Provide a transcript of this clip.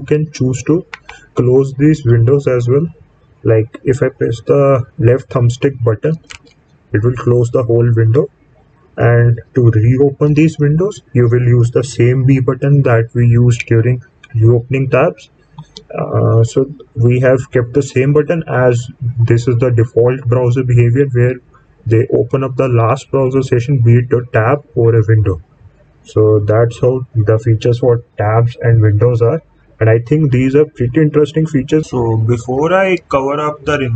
You can choose to close these windows as well. Like if I press the left thumbstick button, it will close the whole window. And to reopen these windows, you will use the same B button that we used during reopening tabs. So we have kept the same button, as this is the default browser behavior where they open up the last browser session, be it a tab or a window. So that's how the features for tabs and windows are, and I think these are pretty interesting features. So before I cover up the